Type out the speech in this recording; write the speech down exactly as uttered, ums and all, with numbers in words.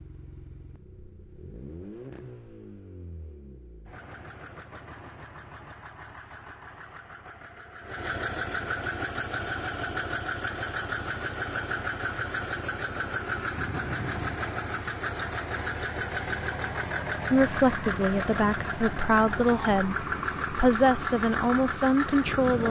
And reflectively at the back of her proud little head, possessed of an almost uncontrollable